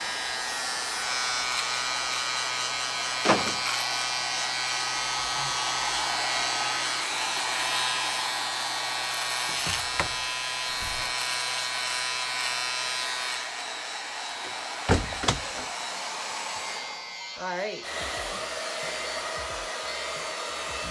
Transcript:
All right.